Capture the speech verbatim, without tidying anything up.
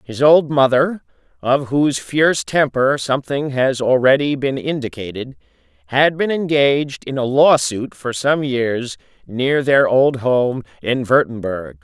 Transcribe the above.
His old mother, of whose fierce temper something has already been indicated, had been engaged in a lawsuit for some years near their old home in Württemberg.